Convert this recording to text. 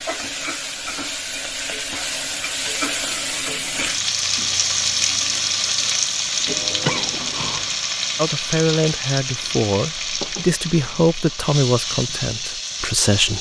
Out of Fairyland heretofore, it is to be hoped that Tommy was content. Procession.